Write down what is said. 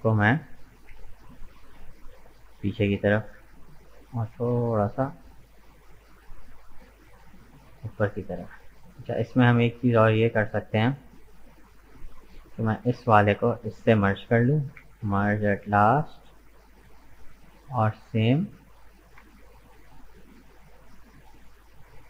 तो मैं पीछे की तरफ और थोड़ा सा ऊपर की तरफ। अच्छा, इसमें हम एक चीज़ और ये कर सकते हैं कि मैं इस वाले को इससे मर्ज कर लूँ, मर्ज एट लास्ट, और सेम